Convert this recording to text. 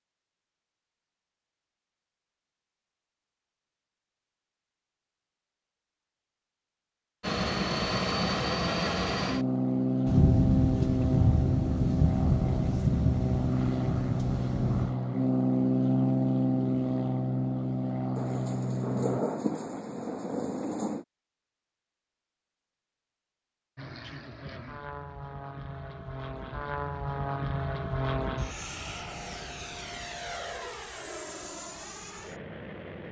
(no speech)